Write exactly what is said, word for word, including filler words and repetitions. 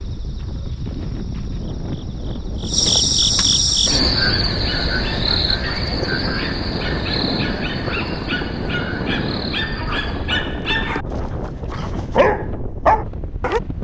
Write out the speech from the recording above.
(no speech)